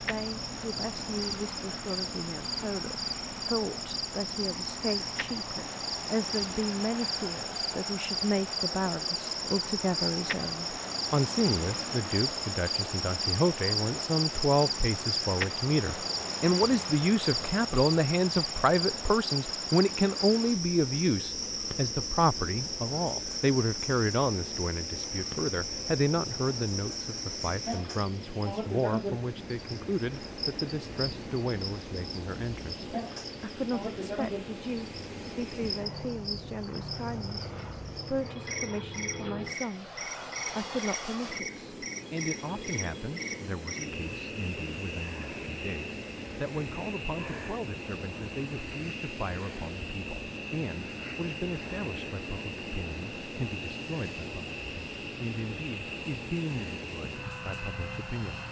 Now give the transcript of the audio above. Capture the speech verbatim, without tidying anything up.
They who best knew Mister Florentino Polo thought that he had escaped cheaply, as there had been many fears that he should make the Baroness altogether his own. On seeing this, the Duke, the Duchess, and Don Quixote went some twelve paces forward to meet her. And what is the use of capital in the hands of private persons when it can only be of use as the property of all? They would have carried on this duenna dispute further had they not heard the notes of the fife and drums once more, from which they concluded that the distressed duenna was making her entrance. I could not expect the Duke, deeply as I feel his generous kindness, purchase a commission for my son. I could not permit it. And it often happens, there was a case indeed within the last few days, that when called upon to quell disturbances, they refuse to fire upon the people, and what has been established by public opinion can be destroyed by public opinion, and indeed is being destroyed by public opinion.